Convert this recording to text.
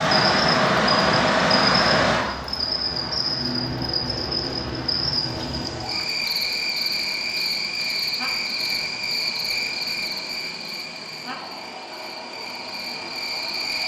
(no speech)